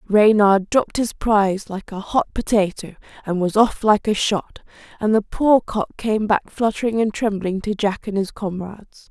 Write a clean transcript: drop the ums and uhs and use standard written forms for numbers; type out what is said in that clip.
Reynard dropped his prize like a hot potato and was off like a shot, and the poor cock came back fluttering and trembling to Jack and his comrades.